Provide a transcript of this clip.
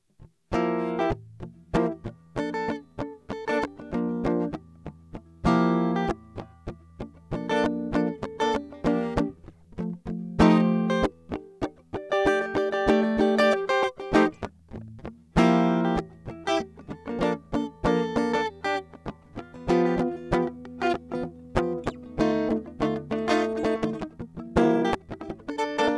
(no speech)